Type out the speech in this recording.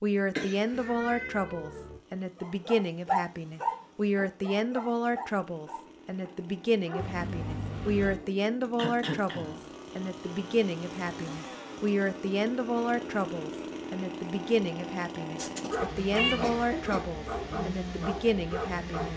We are at the end of all our troubles and at the beginning of happiness. We are at the end of all our troubles and at the beginning of happiness. We are at the end of all our troubles and at the beginning of happiness. We are at the end of all our troubles and at the beginning of happiness. At the end of all our troubles and at the beginning of happiness.